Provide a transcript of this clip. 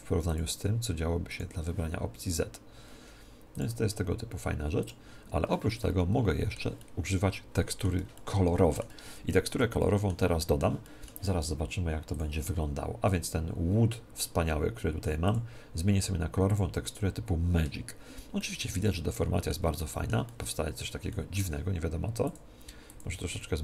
w porównaniu z tym, co działoby się dla wybrania opcji Z. Więc to jest tego typu fajna rzecz, ale oprócz tego mogę jeszcze używać tekstury kolorowe. I teksturę kolorową teraz dodam. Zaraz zobaczymy, jak to będzie wyglądało. A więc ten wood wspaniały, który tutaj mam, zmienię sobie na kolorową teksturę typu Magic. Oczywiście widać, że deformacja jest bardzo fajna. Powstaje coś takiego dziwnego, nie wiadomo co. Może troszeczkę